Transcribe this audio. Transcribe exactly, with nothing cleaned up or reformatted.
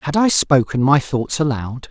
Had I spoken my thoughts aloud?